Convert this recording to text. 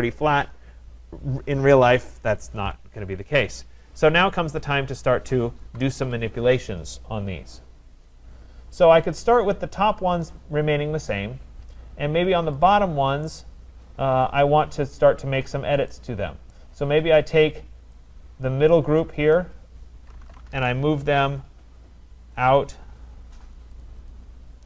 pretty flat. In real life, that's not going to be the case. So now comes the time to start to do some manipulations on these. So I could start with the top ones remaining the same, and maybe on the bottom ones, I want to start to make some edits to them. So maybe I take the middle group here, and I move them out